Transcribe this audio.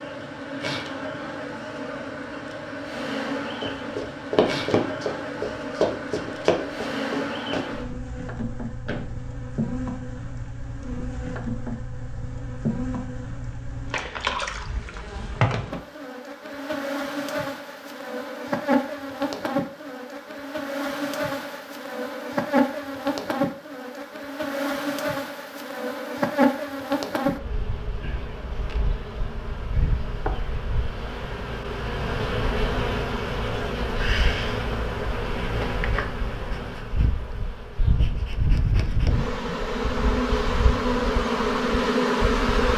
(no speech)